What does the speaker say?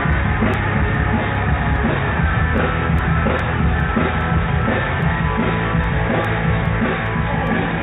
(no speech)